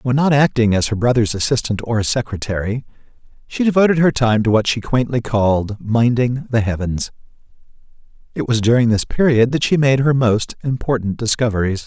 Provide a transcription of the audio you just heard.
When not acting as her brother's assistant or secretary, she devoted her time to what she quaintly called minding the heavens. It was during this period that she made her most important discoveries.